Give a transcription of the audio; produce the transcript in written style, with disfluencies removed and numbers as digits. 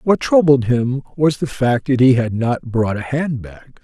What troubled him was the fact that he had not brought a handbag.